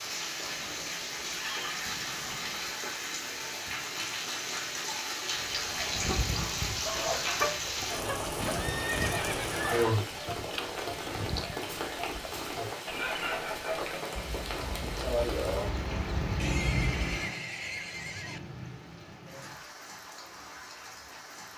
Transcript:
(no speech)